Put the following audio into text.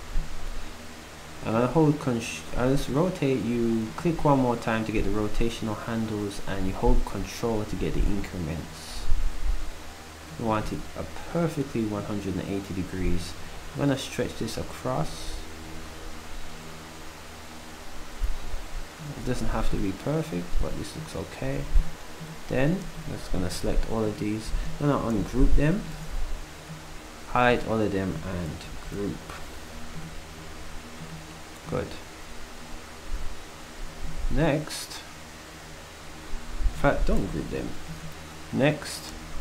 I'm going to hold let's rotate. You click one more time to get the rotational handles, and you hold Control to get the increments. You want it a perfectly 180 degrees. I'm going to stretch this across. It doesn't have to be perfect, but this looks okay. Then I'm just going to select all of these. I'm going to ungroup them, highlight all of them, and group. Good. Next, in fact, don't group them. Next,